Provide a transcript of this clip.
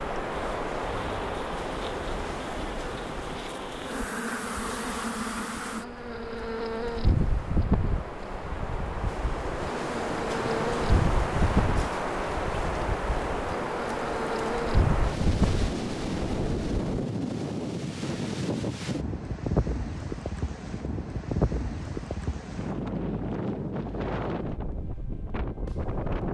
(no speech)